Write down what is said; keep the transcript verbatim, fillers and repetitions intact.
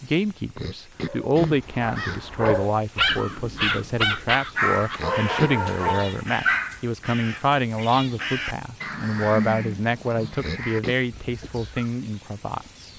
gamekeepers do all they can to destroy the life of poor Pussy by setting traps for her and shooting her wherever met. He was coming trotting along the footpath, and wore about his neck what I took to be a very tasteful thing in cravats.